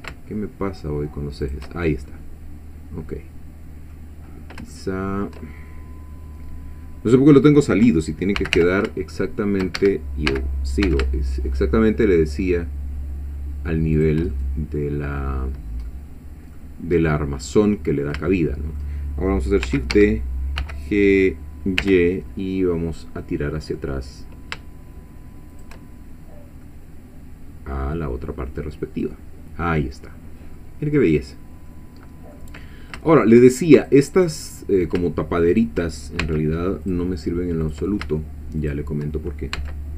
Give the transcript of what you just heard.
¿Qué me pasa hoy con los ejes? Ahí está. Ok. Quizá... No sé por qué lo tengo salido, si tiene que quedar exactamente, y yo sigo, exactamente le decía, al nivel de la armazón que le da cabida, ¿no? Ahora vamos a hacer Shift D, G, Y, y vamos a tirar hacia atrás a la otra parte respectiva. Ahí está. Miren qué belleza. Ahora, les decía, estas como tapaderitas en realidad no me sirven en lo absoluto. Ya le comento por qué.